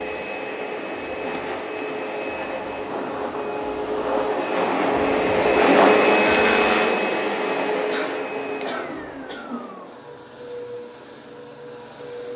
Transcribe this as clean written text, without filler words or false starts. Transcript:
(no speech)